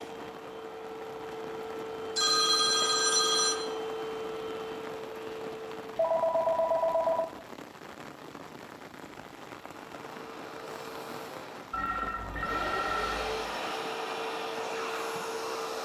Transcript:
(no speech)